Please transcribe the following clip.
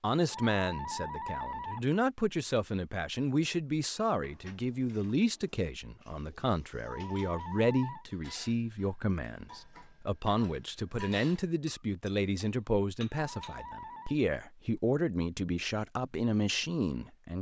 "Honest man," said the calender, "do not put yourself in a passion. We should be sorry to give you the least occasion. On the contrary, we are ready to receive your commands." Upon which, to put an end to the dispute, the ladies interposed and pacified them. Here he ordered me to be shut up in a machine, and